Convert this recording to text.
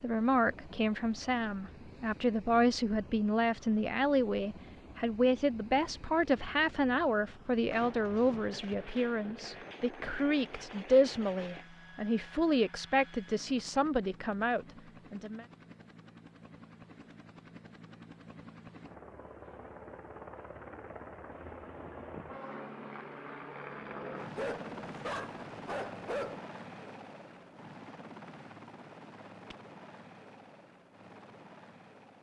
The remark came from Sam, after the boys who had been left in the alleyway had waited the best part of half an hour for the elder Rover's reappearance. They creaked dismally, and he fully expected to see somebody come out and demand.